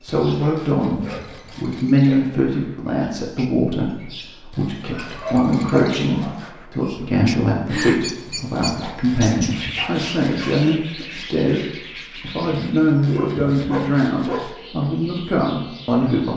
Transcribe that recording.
So we worked on with many furtive glance at the water, which kept on encroaching till it began to lap the feet of our companions. I say, Jane, Dad, if I'd known we were going to drown, I wouldn't have come. One Hooper.